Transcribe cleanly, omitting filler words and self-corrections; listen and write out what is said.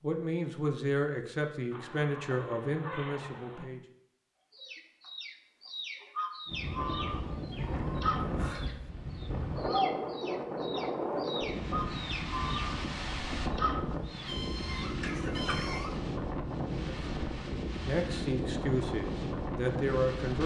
What means was there except the expenditure of impermissible pages? Next, the excuse is that there are